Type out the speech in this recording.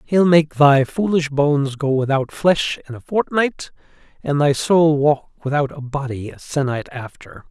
He'll make thy foolish bones go without flesh in a fortnight, and thy soul walk without a body a sennight after.